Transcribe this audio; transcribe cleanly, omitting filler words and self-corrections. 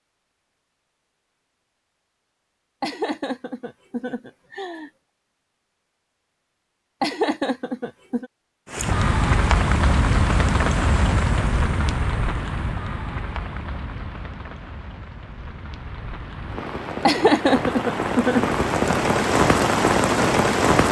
(no speech)